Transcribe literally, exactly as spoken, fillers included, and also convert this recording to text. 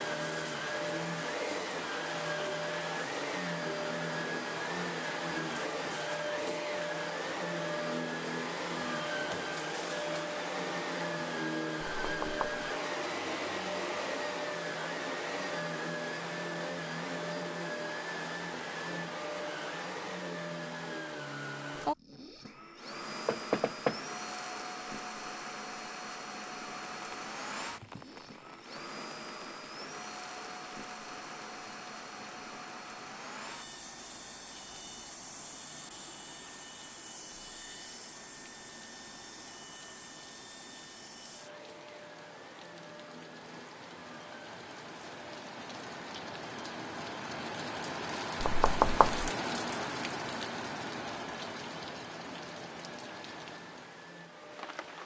Oh,